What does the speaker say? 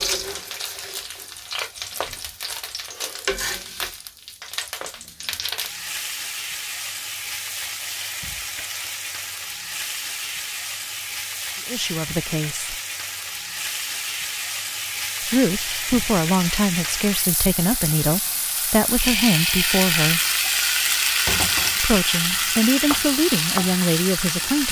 Issue of the case. Ruth, who for a long time had scarcely taken up a needle, sat with her hands before her, approaching and even saluting a young lady of his acquaintance